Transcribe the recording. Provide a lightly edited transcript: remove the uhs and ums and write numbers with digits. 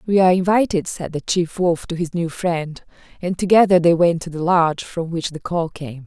"We are invited," said the chief wolf to his new friend, and together they went to the lodge from which the call came.